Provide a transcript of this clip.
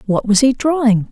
What was he drawing?